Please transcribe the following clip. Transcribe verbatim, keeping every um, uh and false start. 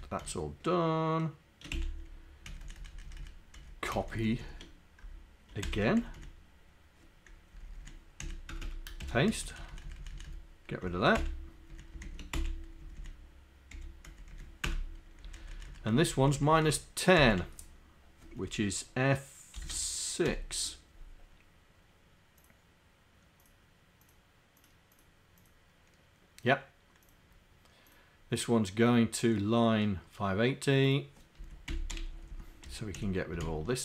That's all done. Copy again. Paste. Get rid of that. And this one's minus ten, which is F six. Yep. This one's going to line five eighty. So we can get rid of all this